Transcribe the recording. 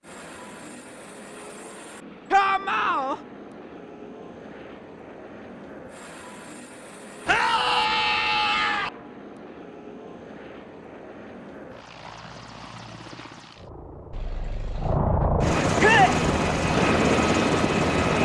Come on!